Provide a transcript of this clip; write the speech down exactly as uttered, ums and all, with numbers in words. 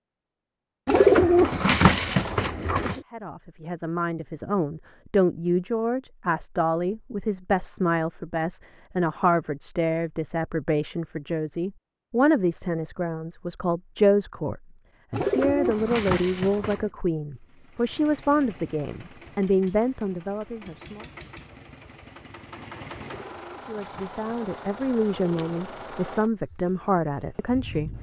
Head off if he has a mind of his own. Don't you, George?" asked Dolly, with his best smile for Bess and a Harvard stare of disapprobation for Josie. One of these tennis grounds was called Joe's Court, and here the little lady ruled like a queen, for she was fond of the game, and being bent on developing her small she was to be found at every leisure moment with some victim hard at it. The country